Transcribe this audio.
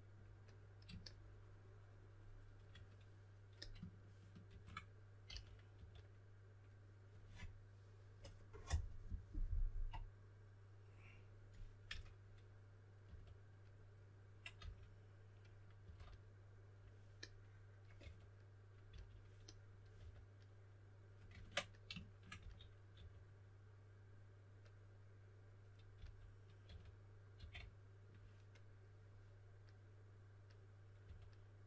(no speech)